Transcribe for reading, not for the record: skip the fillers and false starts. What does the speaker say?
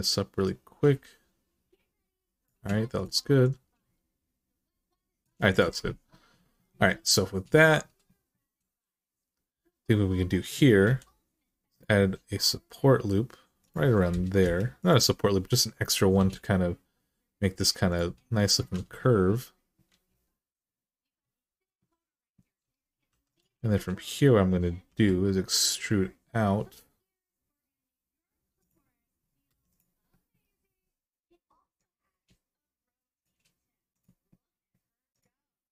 this up really quick. All right, that looks good. All right, that looks good. All right, so with that, I think what we can do here, add a support loop right around there. Not a support loop, just an extra one to kind of make this kind of nice looking curve. And then from here, what I'm going to do is extrude out.